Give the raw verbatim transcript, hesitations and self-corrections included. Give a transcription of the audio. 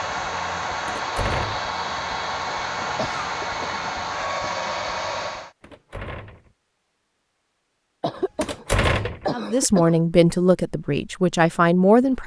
I've this morning been to look at the breach, which I find more than